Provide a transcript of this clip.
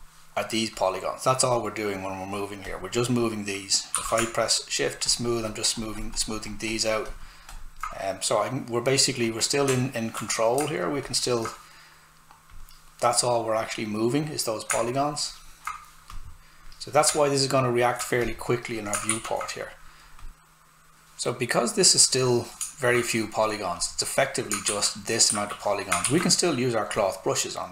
are these polygons. That's all we're doing when we're moving here. We're just moving these. If I press shift to smooth, I'm just smoothing these out. So we're still in control here. We can still, that's all we're actually moving is those polygons. So that's why this is going to react fairly quickly in our viewport here. So because this is still very few polygons, it's effectively just this amount of polygons. We can still use our cloth brushes on